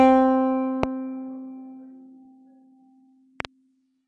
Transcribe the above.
(no speech)